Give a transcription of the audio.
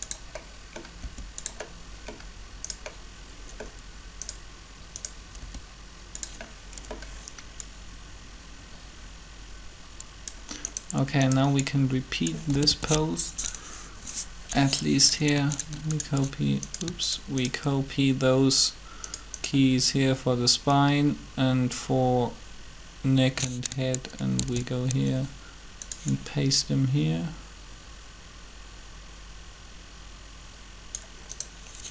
Okay, now we can repeat this pose, at least here. We copy those keys here for the spine and for neck and head, and we go here and paste them here.